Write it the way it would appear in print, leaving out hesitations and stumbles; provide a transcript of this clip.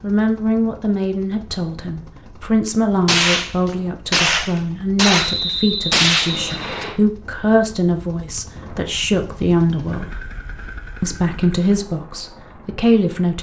Remembering what the maiden had told him, Prince Milan walked boldly up to the throne and knelt at the feet of the magician, who cursed in a voice that shook the underworld. Back into his box. The Caliph noted